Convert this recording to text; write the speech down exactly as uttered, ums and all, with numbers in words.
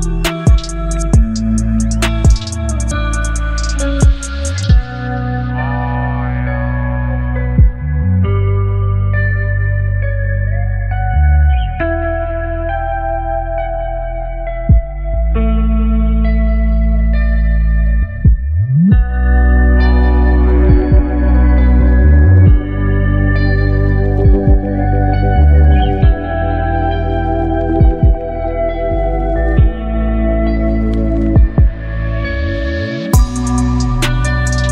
(no speech)